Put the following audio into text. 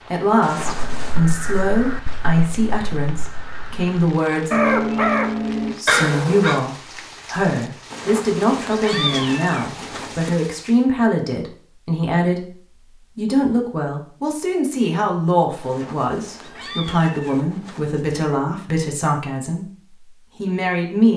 At last, in slow, icy utterance, came the words, "So you are her." This did not trouble him now, but her extreme pallor did, and he added, "You don't look well." "We'll soon see how lawful it was," replied the woman, with a bitter laugh, bitter sarcasm. "He married me